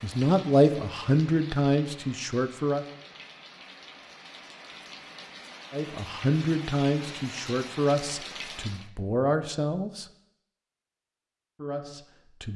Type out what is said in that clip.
Is not life 100 times too short for us? Life 100 times too short for us to bore ourselves? For us